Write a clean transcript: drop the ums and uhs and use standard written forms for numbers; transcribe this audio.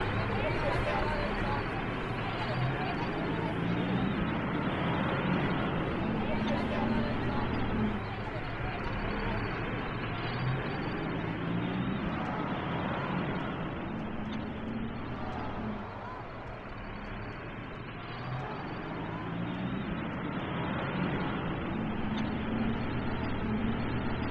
(no speech)